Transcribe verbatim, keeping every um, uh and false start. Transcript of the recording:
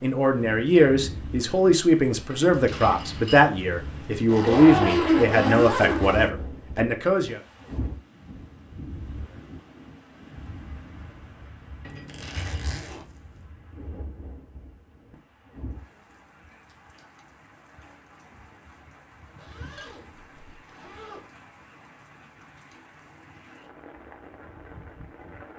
In ordinary years, these holy sweepings preserve the crops, but that year, if you will believe me, they had no effect whatever. At Nicosia,